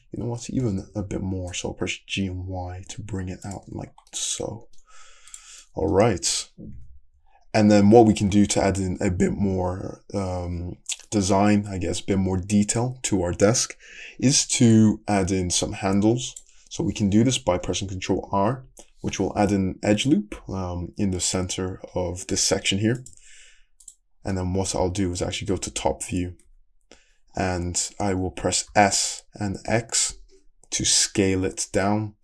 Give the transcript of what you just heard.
You know what? Even a bit more. So I'll press G and Y to bring it out like so. All right. And then what we can do to add in a bit more design, I guess, a bit more detail to our desk is to add in some handles. So we can do this by pressing Ctrl R, which will add an edge loop in the center of this section here. And then what I'll do is actually go to top view, and I will press S and X to scale it down.